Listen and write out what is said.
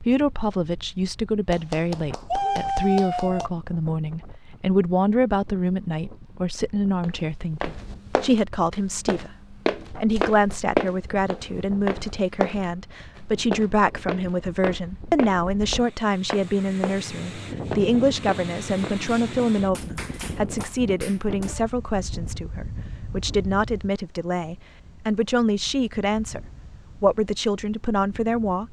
Fyodor Pavlovich used to go to bed very late, at 3 or 4 o'clock in the morning, and would wander about the room at night, or sit in an armchair thinking. She had called him Stiva, and he glanced at her with gratitude and moved to take her hand, but she drew back from him with aversion. And now, in the short time she had been in the nursery, the English governess and Matrona Philimonovna had succeeded in putting several questions to her, which did not admit of delay, and which only she could answer. What were the children to put on for their walk?